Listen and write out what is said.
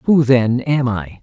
Who then am I?